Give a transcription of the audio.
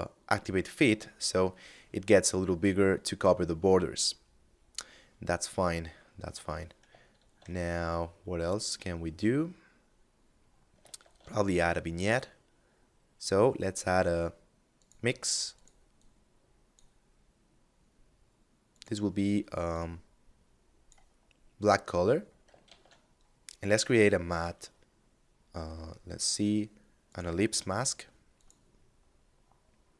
activate fit, so it gets a little bigger to cover the borders. That's fine. That's fine. Now, what else can we do? Probably add a vignette. So let's add a mix. This will be black color. And let's create a matte. Let's see, an ellipse mask.